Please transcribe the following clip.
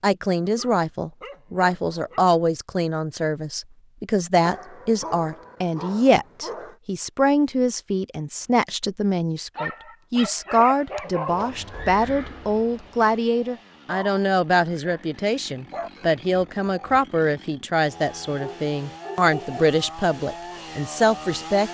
I cleaned his rifle. Rifles are always clean on service, because that is art. And yet, he sprang to his feet and snatched at the manuscript. You scarred, debauched, battered old gladiator. I don't know about his reputation, but he'll come a cropper if he tries that sort of thing. Aren't the British public, and self-respect